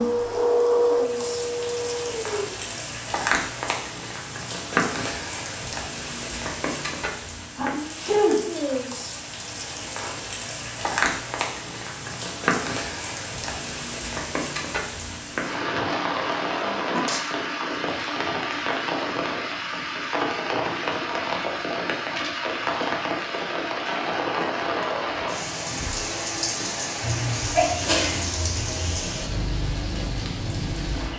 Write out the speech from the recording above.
(no speech)